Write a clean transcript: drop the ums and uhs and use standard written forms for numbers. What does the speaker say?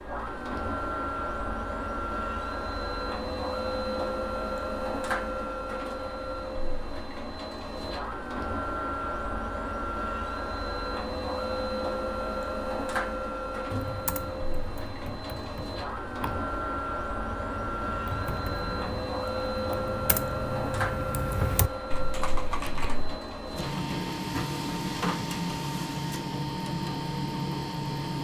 (no speech)